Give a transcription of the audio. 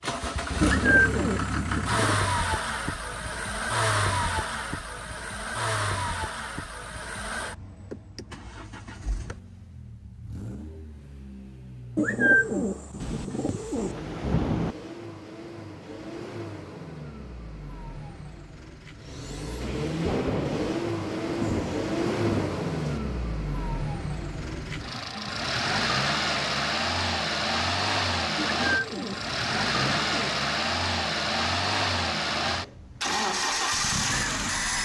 (no speech)